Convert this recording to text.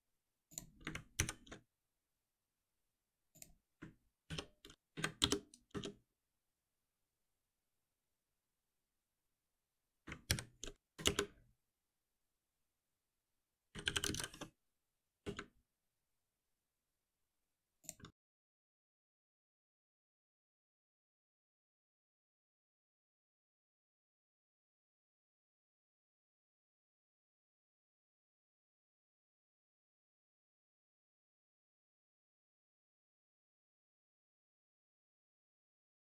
(no speech)